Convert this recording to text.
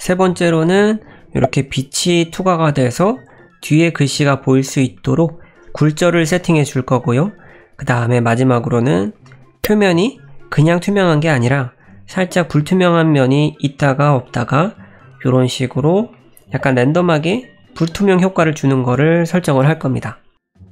세 번째로는 이렇게 빛이 투과가 돼서 뒤에 글씨가 보일 수 있도록 굴절을 세팅해 줄 거고요. 그 다음에 마지막으로는 표면이 그냥 투명한 게 아니라 살짝 불투명한 면이 있다가 없다가 이런 식으로 약간 랜덤하게 불투명 효과를 주는 거를 설정을 할 겁니다.